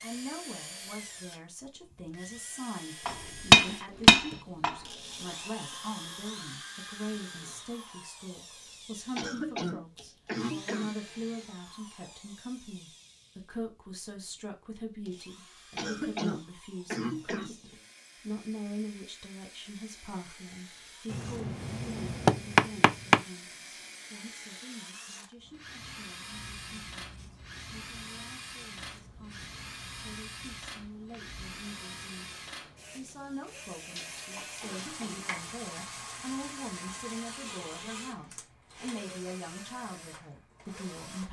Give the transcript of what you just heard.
and nowhere was there such a thing as a sign, even at the street corners, much less on the building. A grave and stately stork was hunting for frogs, while another flew about and kept him company. The cook was so struck with her beauty that he could not refuse her request. Not knowing in which direction his path lay, he called again and again for him. Once every night the magician came and making loud calls his arms, so they feast and relate their evil deeds. He saw no frog on the street, so he came from there, an old woman sitting at the door of her house, and maybe a young child with her. The door